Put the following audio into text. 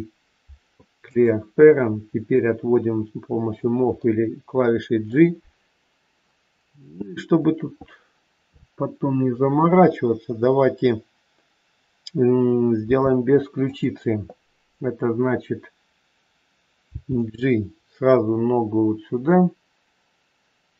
клиосфера. Теперь отводим с помощью MOV или клавишей G. Чтобы тут потом не заморачиваться, давайте сделаем без ключицы. Это значит G. Сразу ногу вот сюда.